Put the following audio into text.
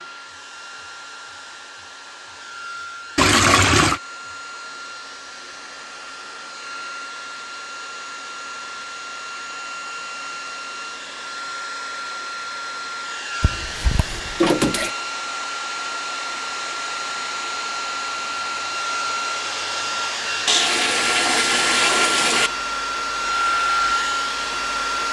(no speech)